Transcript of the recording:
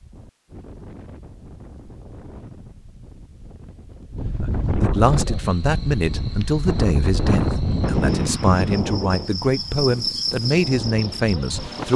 It lasted from that minute until the day of his death, and that inspired him to write the great poem that made his name famous